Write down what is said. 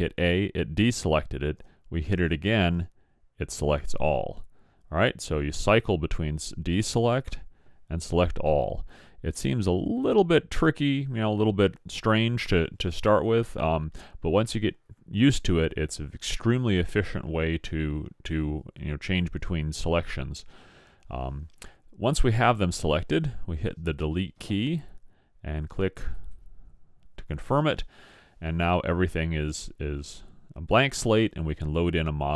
hit A, it deselected it. We hit it again, it selects all. All right, so you cycle between deselect and select all. It seems a little bit tricky, a little bit strange to start with, but once you get used to it, it's an extremely efficient way to change between selections. Once we have them selected, we hit the delete key and click to confirm it, and now everything is a blank slate, and we can load in a model